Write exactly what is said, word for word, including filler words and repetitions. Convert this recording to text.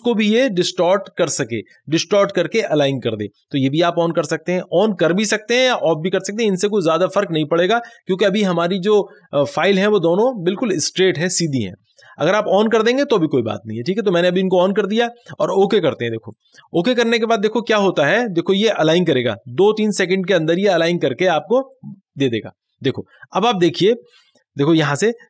को भी ये डिस्टॉर्ट कर सके, डिस्टॉर्ट करके अलाइन कर दे। तो ये भी आप ऑन कर सकते हैं, ऑन कर भी सकते हैं या ऑफ भी कर सकते हैं, इनसे कोई ज्यादा फर्क नहीं पड़ेगा क्योंकि अभी हमारी जो फाइल है वो दोनों बिल्कुल स्ट्रेट है, सीधी है। अगर आप ऑन कर देंगे तो भी कोई बात नहीं है, ठीक है। तो मैंने अभी इनको ऑन कर दिया और ओके करते हैं। देखो ओके करने के बाद देखो क्या होता है, देखो ये अलाइन करेगा, दो तीन सेकंड के अंदर ये अलाइन करके आपको दे देगा। देखो अब आप देखिए, देखो यहां से